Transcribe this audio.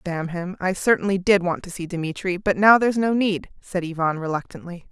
Damn him, I certainly did want to see Dmitri, but now there's no need, said Ivan reluctantly.